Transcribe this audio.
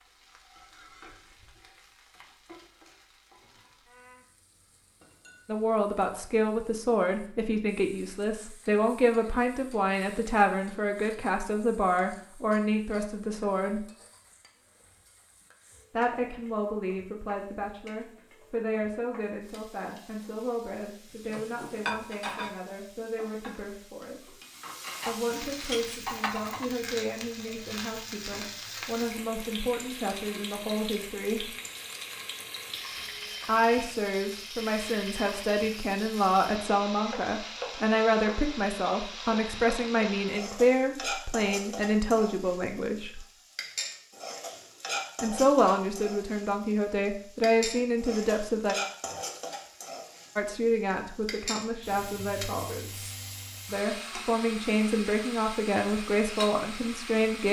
The world about skill with the sword, if you think it useless. They won't give a pint of wine at the tavern for a good cast of the bar, or a neat thrust of the sword. That I can well believe, replied the bachelor, for they are so good and so fat, and so well bred, that they would not say one thing for another, though they were to burst for it. Of what took place between Don Quixote and his niece and housekeeper, one of the most important chapters in the whole history. I, sirs, for my sins have studied canon law at Salamanca, and I rather prick myself on expressing my mean in clear, plain, and intelligible language. And so well understood, returned Don Quixote, that I have seen into the depths of thy art shooting at with the countless shafts of thy proverbs. There, forming chains and breaking off again with graceful, unconstrained gait,